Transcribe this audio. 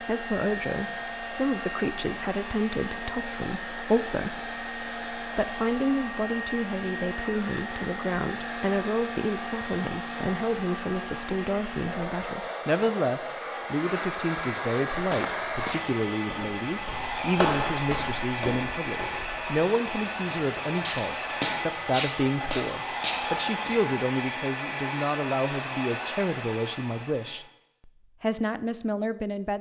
As for Ojo, some of the creatures had attempted to toss him also, but finding his body too heavy they pulled him to the ground, and a row of the imps sat on him and held him from assisting Dorothy in her battle. Nevertheless, Louis XV was very polite, particularly with ladies, even with his mistresses when in public. No one can accuse her of any fault, except that of being poor, but she feels it only because it does not allow her to be as charitable as she might wish. Has not Miss Milner been in bed